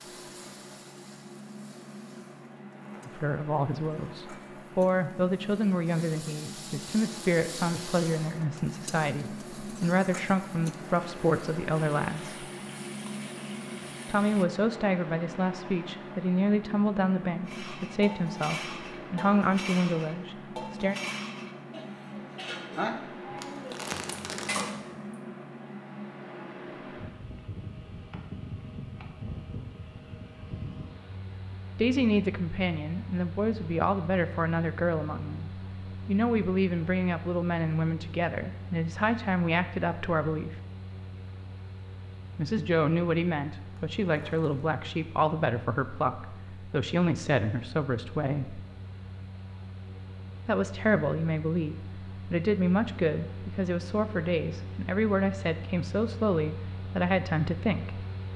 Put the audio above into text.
of all his woes. For, though the children were younger than he, his timid spirit found pleasure in their innocent society, and rather shrunk from the rough sports of the elder lads. Tommy was so staggered by this last speech that he nearly tumbled down the bank, but saved himself, and hung onto the window ledge, staring. Huh? Daisy needs a companion, and the boys would be all the better for another girl among them. You know we believe in bringing up little men and women together, and it is high time we acted up to our belief. Mrs. Joe knew what he meant, but she liked her little black sheep all the better for her pluck, though she only said in her soberest way, "That was terrible, you may believe, but it did me much good, because it was sore for days, and every word I said came so slowly that I had time to think.